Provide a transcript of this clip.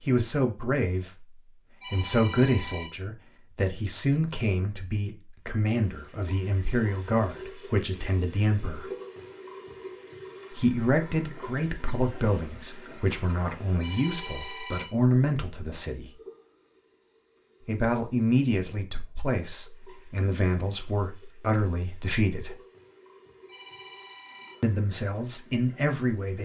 He was so brave and so good a soldier that he soon came to be commander of the imperial guard, which attended the emperor. He erected great public buildings, which were not only useful, but ornamental to the city. A battle immediately took place, and the Vandals were utterly defeated. Themselves in every way they